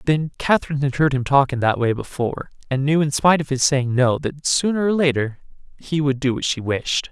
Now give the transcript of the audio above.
Then Catherine had heard him talk in that way before, and knew in spite of his saying no that sooner or later he would do what she wished.